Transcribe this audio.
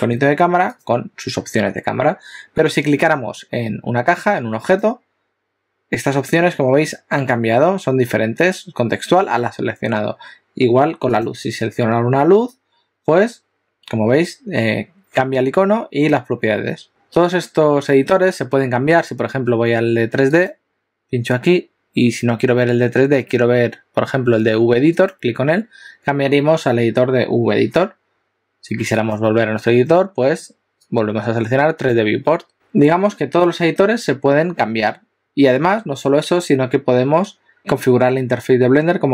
conector de cámara con sus opciones de cámara. Pero si clicáramos en una caja, en un objeto, estas opciones, como veis, han cambiado, son diferentes, contextual a la seleccionado. Igual con la luz, si selecciono una luz, pues, como veis, cambia el icono y las propiedades. Todos estos editores se pueden cambiar. Si por ejemplo voy al de 3D, pincho aquí y si no quiero ver el de 3D, quiero ver por ejemplo el de VEditor, clico en él, cambiaríamos al editor de VEditor. Si quisiéramos volver a nuestro editor, pues volvemos a seleccionar 3D Viewport. Digamos que todos los editores se pueden cambiar y además no solo eso, sino que podemos configurar la interfaz de Blender como